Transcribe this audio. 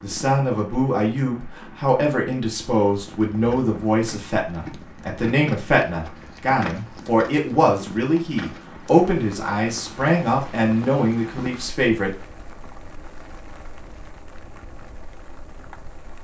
The son of Abu Ayyub, however indisposed, would know the voice of Fetnah. At the name of Fetnah, Ganem, for it was really he, opened his eyes, sprang up, and knowing the Caliph's favourite,